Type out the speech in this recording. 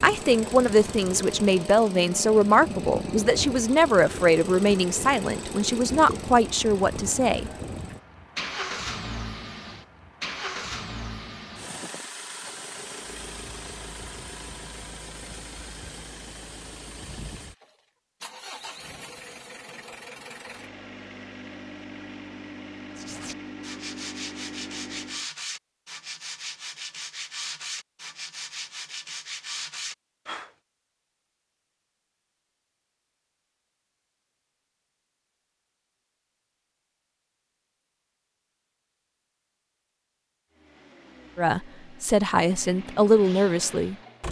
I think one of the things which made Belvane so remarkable was that she was never afraid of remaining silent when she was not quite sure what to say. said Hyacinth a little nervously.